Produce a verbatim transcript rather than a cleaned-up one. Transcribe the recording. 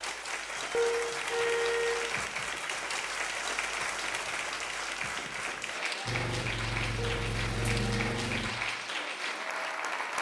(no speech)